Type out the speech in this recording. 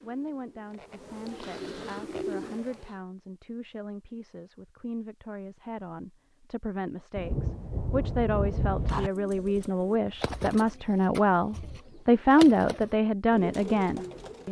When they went down to the sand-pit to ask for 100 pounds in 2 shilling pieces with Queen Victoria's head on, to prevent mistakes, which they'd always felt to be a really reasonable wish that must turn out well, they found out that they had done it again.